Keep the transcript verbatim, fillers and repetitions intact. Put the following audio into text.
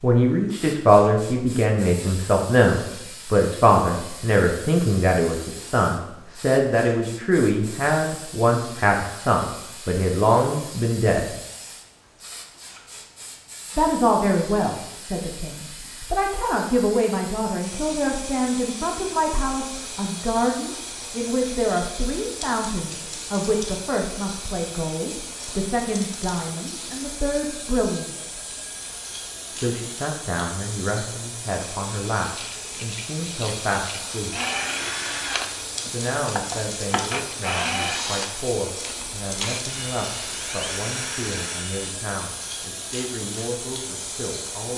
When he reached his father, he began to make himself known, but his father, never thinking that it was his son, said that it was true he had once had a son, but he had long been dead. "That is all very well," said the king, "but I cannot give away my daughter until there stands in front of my palace a garden in which there are three fountains, of which the first must play gold, the second diamonds, and the third brilliant." So she sat down, and he rested his head upon her lap, and soon fell fast asleep. So now instead of being a rich man, he was quite poor, and had nothing left but one field in the town, with savory morsels of silk all